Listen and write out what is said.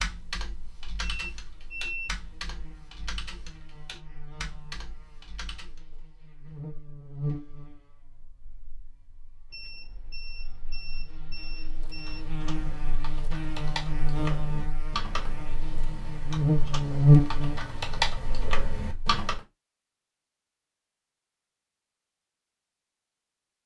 (no speech)